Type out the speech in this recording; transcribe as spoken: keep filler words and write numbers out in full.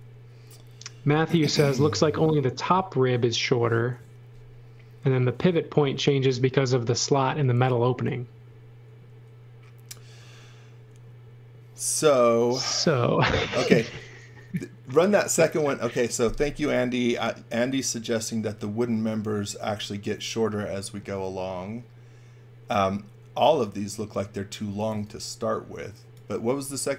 Matthew says, looks like only the top rib is shorter, and then the pivot point changes because of the slot in the metal opening. So, so okay, run that second one. Okay, so thank you, Andy. Uh, Andy's suggesting that the wooden members actually get shorter as we go along. Um, all of these look like they're too long to start with. But what was the second